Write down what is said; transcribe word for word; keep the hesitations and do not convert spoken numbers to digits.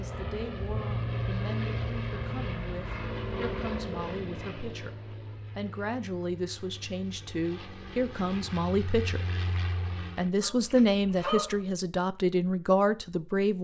As the day wore on, the men replete her coming with, "Here comes Molly with her pitcher," and gradually this was changed to, "Here comes Molly Pitcher," and this was the name that history has adopted in regard to the brave